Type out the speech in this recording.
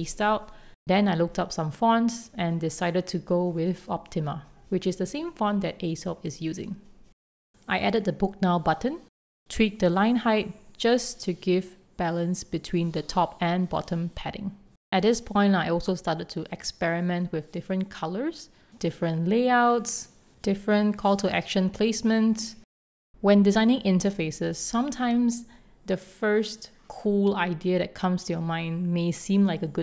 spaced out. Then I looked up some fonts and decided to go with Optima, which is the same font that Aesop is using. I added the Book Now button, tweaked the line height just to give balance between the top and bottom padding. At this point, I also started to experiment with different colors, different layouts, different call to action placement. When designing interfaces, sometimes the first cool idea that comes to your mind may seem like a good